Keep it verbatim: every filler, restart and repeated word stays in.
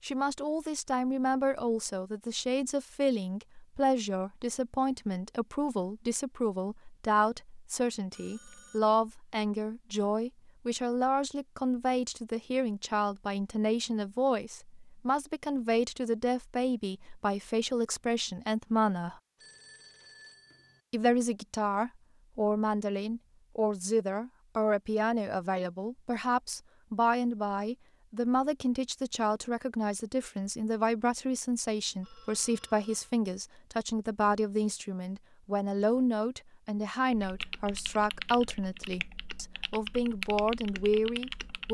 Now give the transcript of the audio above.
She must all this time remember also that the shades of feeling, pleasure, disappointment, approval, disapproval, doubt, certainty, love, anger, joy, which are largely conveyed to the hearing child by intonation of voice, must be conveyed to the deaf baby by facial expression and manner. If there is a guitar, or mandolin, or zither, or a piano available, perhaps, by and by, the mother can teach the child to recognize the difference in the vibratory sensation perceived by his fingers touching the body of the instrument when a low note and a high note are struck alternately, of being bored and weary,